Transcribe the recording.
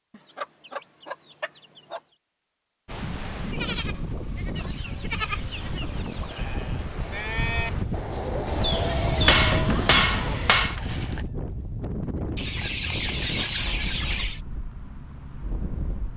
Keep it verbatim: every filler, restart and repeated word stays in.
(no speech)